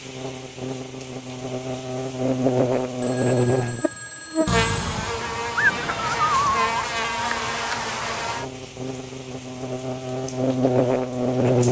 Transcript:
(no speech)